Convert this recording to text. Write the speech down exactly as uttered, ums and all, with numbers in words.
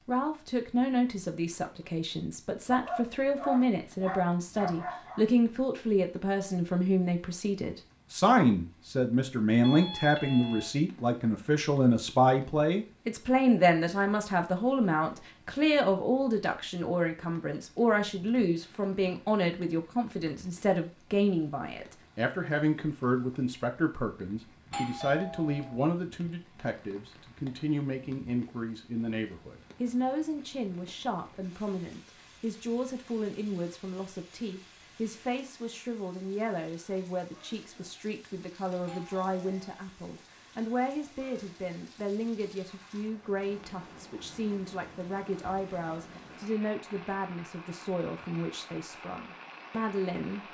Ralph took no notice of these supplications, but sat for three or four minutes in a brown study, looking thoughtfully at the person from whom they proceeded. "Sign," said Mister Manley, tapping the receipt like an official in a spy play. "It's plain, then, that I must have the whole amount, clear of all deduction or encumbrance, or I should lose from being honoured with your confidence instead of gaining by it." After having conferred with Inspector Perkins, he decided to leave one of the two detectives to continue making inquiries in the neighborhood. His nose and chin were sharp and prominent. His jaws had fallen inwards from loss of teeth. His face was shriveled and yellow, save where the cheeks were streaked with the colour of a dry winter apple, and where his beard had been, there lingered yet a few grey tufts which seemed, like the ragged eyebrows, to denote the badness of the soil from which they sprung. Madeline,